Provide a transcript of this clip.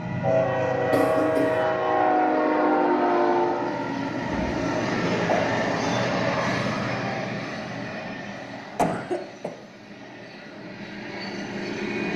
(no speech)